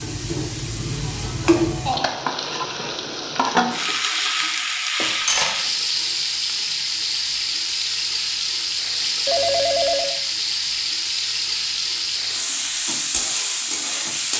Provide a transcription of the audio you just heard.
(no speech)